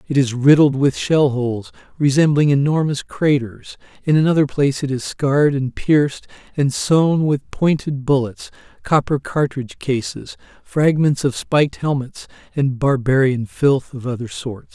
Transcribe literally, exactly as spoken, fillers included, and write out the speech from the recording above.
It is riddled with shell holes, resembling enormous craters. In another place it is scarred and pierced and sewn with pointed bullets, copper cartridge cases, fragments of spiked helmets, and barbarian filth of other sorts.